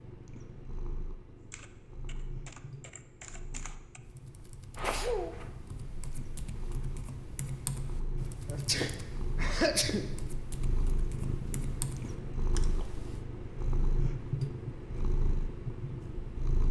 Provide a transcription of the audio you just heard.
(no speech)